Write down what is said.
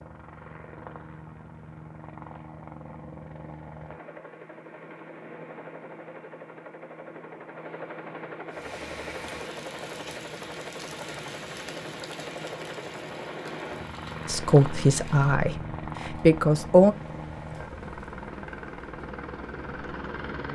Scope his eye because all